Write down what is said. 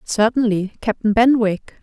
Certainly, Captain Benwick.